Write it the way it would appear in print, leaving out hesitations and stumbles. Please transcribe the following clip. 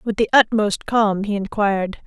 With the utmost calm he inquired,